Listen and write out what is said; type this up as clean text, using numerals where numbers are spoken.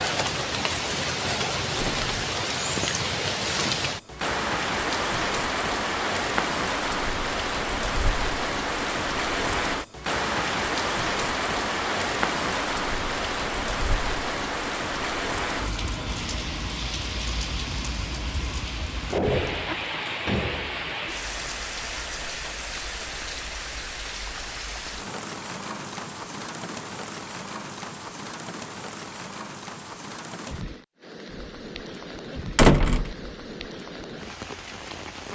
(no speech)